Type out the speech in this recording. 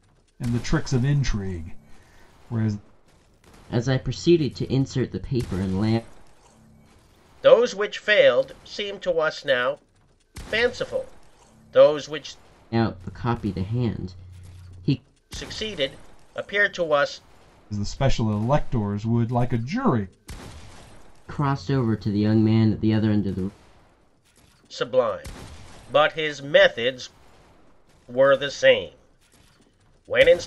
and the tricks of intrigue. Whereas, as I proceeded to insert the paper and lamp, those which failed seemed to us now fanciful. Those which out the copy to hand, he succeeded, appeared to us as the special electors would, like a jury. Crossed over to the young man at the other end of the room. Sublime. But his methods were the same. When in